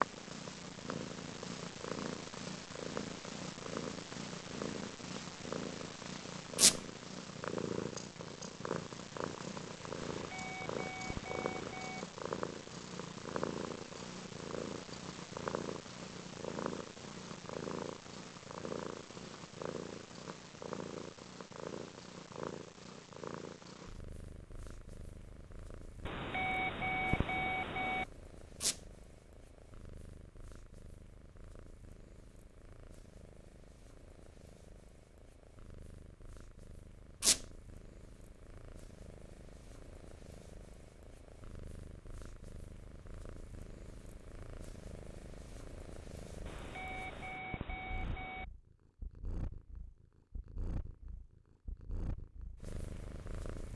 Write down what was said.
(no speech)